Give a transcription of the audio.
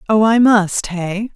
Oh, I must, hey?